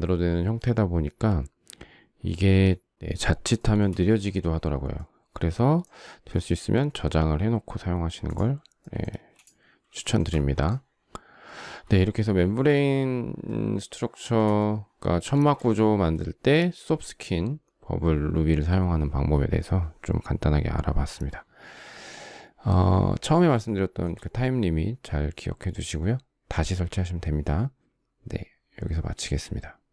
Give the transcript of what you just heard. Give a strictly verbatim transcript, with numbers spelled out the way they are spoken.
만들어내는 형태다 보니까 이게 네, 자칫하면 느려지기도 하더라고요. 그래서 될 수 있으면 저장을 해놓고 사용하시는 걸 네, 추천드립니다. 네, 이렇게 해서 멤브레인 스트럭처가 천막 구조 만들 때 소프트스킨 버블 루비를 사용하는 방법에 대해서 좀 간단하게 알아봤습니다. 어, 처음에 말씀드렸던 그 타임 리밋 잘 기억해 두시고요. 다시 설치하시면 됩니다. 네, 여기서 마치겠습니다.